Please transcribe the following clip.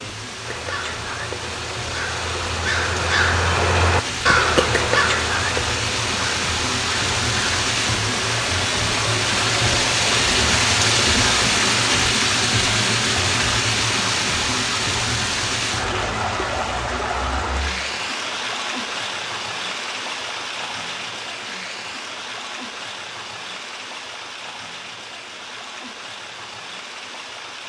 (no speech)